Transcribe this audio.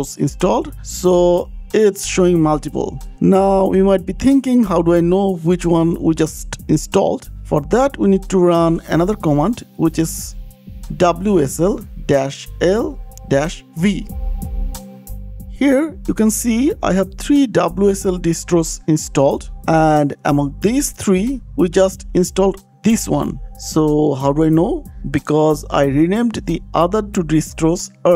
installed, so it's showing multiple. Now you might be thinking, how do I know which one we just installed? For that we need to run another command, which is wsl-l-v. Here you can see I have 3 WSL distros installed, and among these 3 we just installed this one. So how do I know? Because I renamed the other 2 distros earlier.